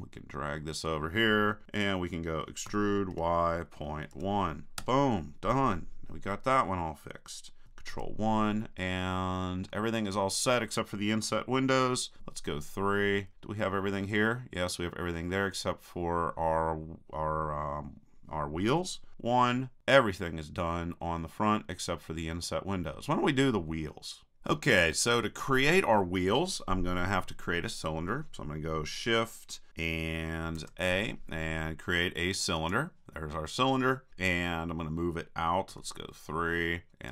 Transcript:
We can drag this over here and we can go extrude Y 0.1. Boom, done. We got that one all fixed. Control 1, and everything is all set except for the inset windows. Let's go 3. Do we have everything here? Yes, we have everything there except for our wheels. 1, everything is done on the front except for the inset windows. Why don't we do the wheels? Okay, so to create our wheels, I'm going to have to create a cylinder. So I'm going to go Shift and A and create a cylinder. There's our cylinder, and I'm going to move it out. Let's go 3 and